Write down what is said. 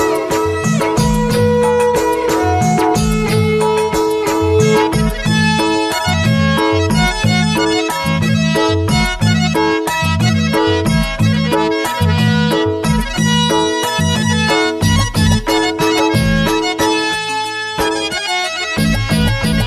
(no speech)